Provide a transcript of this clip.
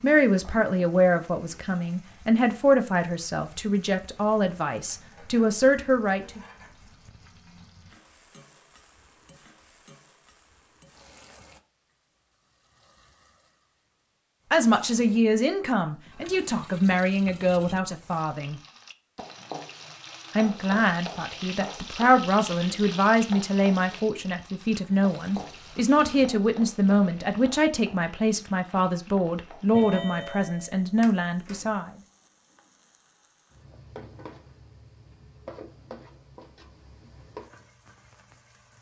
Mary was partly aware of what was coming, and had fortified herself to reject all advice, to assert her right to as much as a year's income, and you talk of marrying a girl without a farthing. I'm glad, thought he, that the proud Rosalind, who advised me to lay my fortune at the feet of no one, is not here to witness the moment at which I take my place at my father's board, lord of my presence, and no land beside.